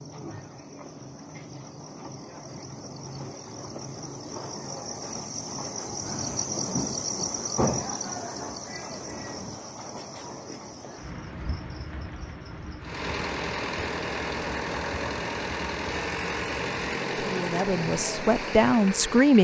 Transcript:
Evan was swept down, screaming.